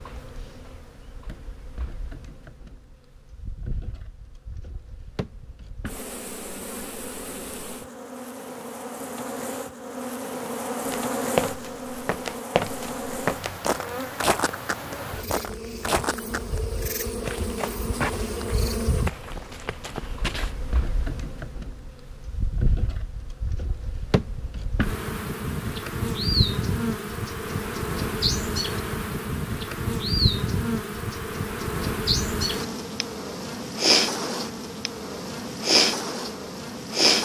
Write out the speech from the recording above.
(no speech)